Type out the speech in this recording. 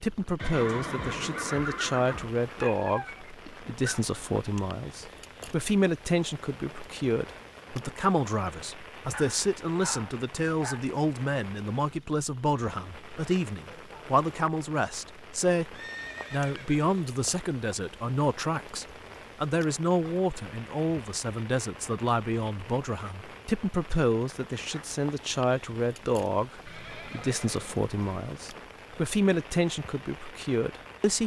Pippin proposed that they should send a child to Red Dog, a distance of 40 miles, where female attention could be procured. But the camel drivers, as they sit and listen to the tales of the old men in the marketplace of Bodrahan at evening, while the camels rest, say, "Now beyond the second desert are no tracks, and there is no water in all the 7 deserts that lie beyond Bodrahan." Pippin proposed that they should send a child to Red Dog, a distance of 40 miles, where female attention could be procured. This he